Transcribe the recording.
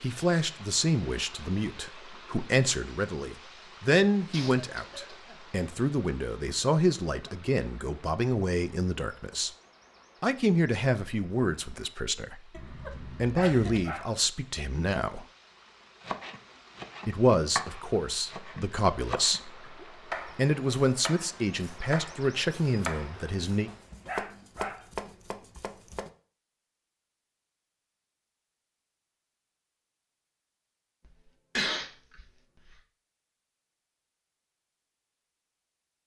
He flashed the same wish to the mute, who answered readily. Then he went out, and through the window they saw his light again go bobbing away in the darkness. I came here to have a few words with this prisoner, and by your leave, I'll speak to him now. It was, of course, the Cobulus, and it was when Smith's agent passed through a checking-in room that his